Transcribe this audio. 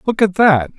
Look at that!